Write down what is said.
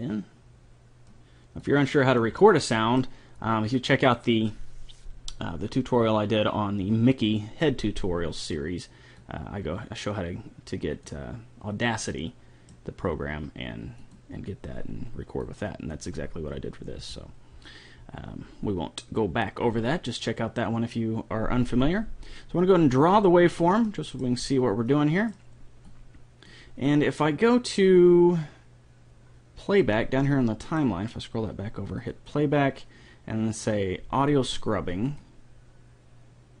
in. If you're unsure how to record a sound, if you check out the tutorial I did on the Mickey head tutorials series, I show how to get Audacity, the program, and get that and record with that, and that's exactly what I did for this. So we won't go back over that. Just check out that one if you are unfamiliar. So I'm going to go ahead and draw the waveform just so we can see what we're doing here. And if I go to playback down here on the timeline, if I scroll that back over, hit playback, and then say audio scrubbing,